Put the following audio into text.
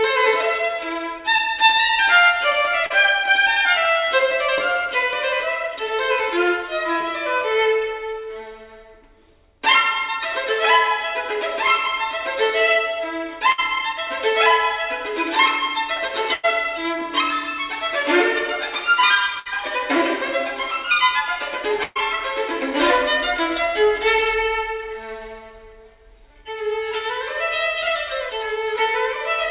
(no speech)